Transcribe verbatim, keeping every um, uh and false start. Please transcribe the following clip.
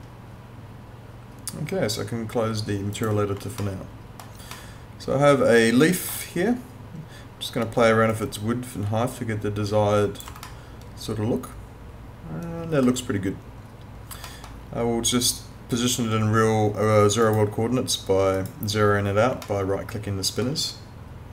Okay, so I can close the material editor for now. So I have a leaf here. I'm just going to play around with its width and height to get the desired sort of look. And that looks pretty good. I will just position it in real uh, zero world coordinates by zeroing it out by right clicking the spinners.